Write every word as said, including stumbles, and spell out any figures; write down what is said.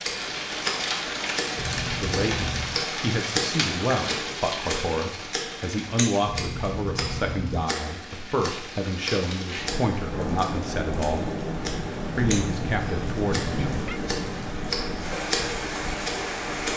Relate, he had succeeded well, thought Cartoro, as he unlocked the cover of the second dial, the first having shown that its pointer had not been set at all, bringing his captive toward him.